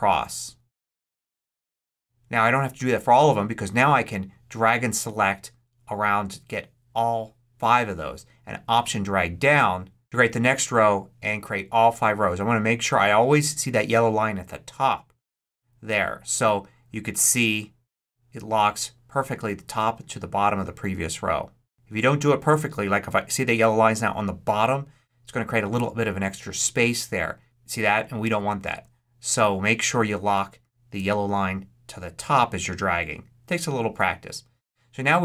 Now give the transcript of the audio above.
cross. Now I don't have to do that for all of them because now I can drag and select around to get all 5 of those and Option drag down to create the next row and create all 5 rows. I want to make sure I always see that yellow line at the top there. So you could see it locks perfectly the top to the bottom of the previous row. If you don't do it perfectly, like if I see the yellow lines now on the bottom, it's going to create a little bit of an extra space there. See that? And we don't want that. So make sure you lock the yellow line to the top as you're dragging. It takes a little practice. So now